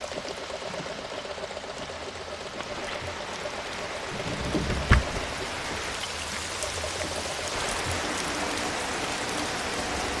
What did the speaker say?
(no speech)